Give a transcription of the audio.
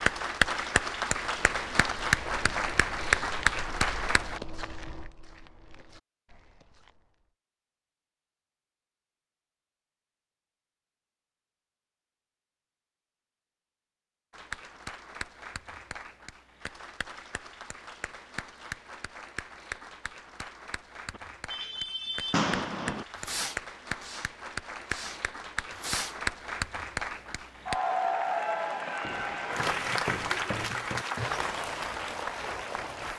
(no speech)